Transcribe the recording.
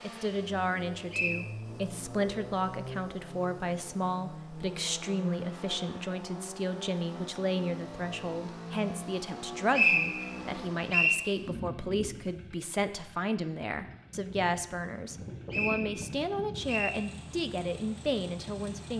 It stood ajar an inch or two, its splintered lock accounted for by a small but extremely efficient jointed steel jimmy which lay near the threshold. Hence the attempt to drug him, that he might not escape before police could be sent to find him there. Of gas burners, and one may stand on a chair and dig at it in vain until one's fingers